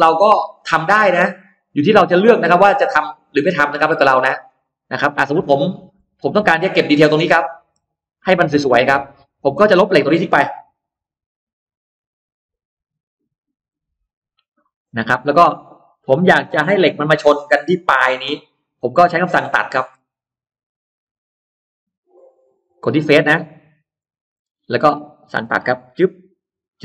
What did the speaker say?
เราก็ทำได้นะอยู่ที่เราจะเลือกนะครับว่าจะทำหรือไม่ทำนะครับเป็นตัวเรานะครับสมมติผมต้องการที่จะเก็บดีเทลตรงนี้ครับให้มันสวยๆครับผมก็จะลบเหล็กตัวนี้ทิ้งไปนะครับแล้วก็ผมอยากจะให้เหล็กมันมาชนกันที่ปลายนี้ผมก็ใช้คำสั่งตัดครับกดที่เฟซนะแล้วก็สั่งตัดครับจึ๊บ